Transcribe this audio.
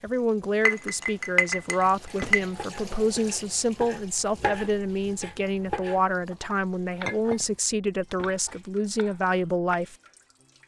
Everyone glared at the speaker as if wroth with him for proposing so simple and self-evident a means of getting at the water at a time when they had only succeeded at the risk of losing a valuable life.